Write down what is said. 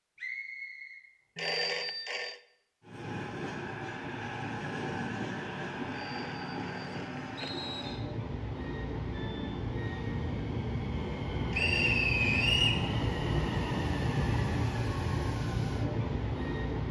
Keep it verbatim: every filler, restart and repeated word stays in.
(no speech)